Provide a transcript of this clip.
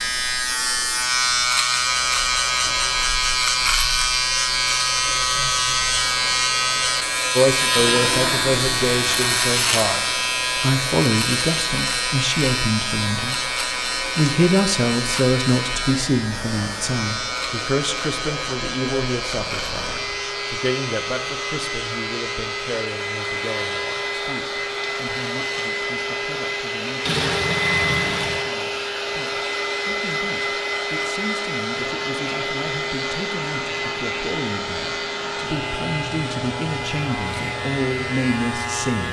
Fortunately, they effectively engaged in the same cause. I followed with Dustin as she opened the window. We hid ourselves so as not to be seen from outside. He cursed Crispin for the evil he had suffered from her, forgetting that but for Crispin he would have been carrying her to Gallimore. And how much of it was the product of the nature. But, looking back, it seems to me that it was as if I had been taken out of the corporeal body to be plunged into the inner chambers of all nameless sin.